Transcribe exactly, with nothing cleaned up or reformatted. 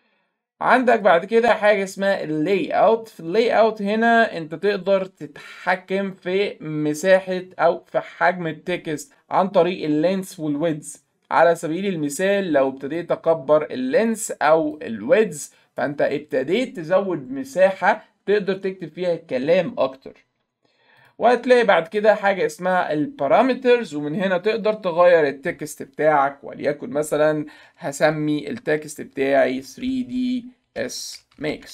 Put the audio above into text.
عندك بعد كده حاجة اسمها اللاي اوت. في اللاي اوت هنا انت تقدر تتحكم في مساحة او في حجم التكست عن طريق اللينس والويدز. على سبيل المثال لو ابتديت اكبر اللينس او الويدز فانت ابتديت تزود مساحة تقدر تكتب فيها كلام اكتر. وهتلاقي بعد كده حاجة اسمها البارامترز، ومن هنا تقدر تغير التكست بتاعك، وليكن مثلا هسمي التكست بتاعي ثري دي اس Max.